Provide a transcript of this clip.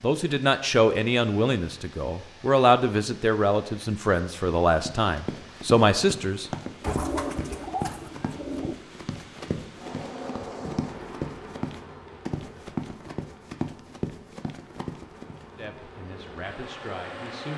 Those who did not show any unwillingness to go were allowed to visit their relatives and friends for the last time. So my sisters in this rapid stride, we soon